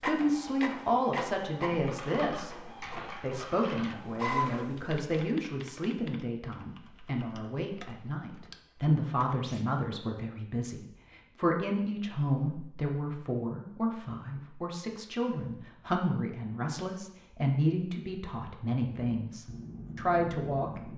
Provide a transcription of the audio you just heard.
couldn't sleep all of such a day as this. They spoke in that way, because they usually sleep in the daytime and are awake at night. Then the fathers and mothers were very busy, for in each home there were 4 or 5 or 6 children, hungry and restless and needing to be taught many things. "Tried to walk?"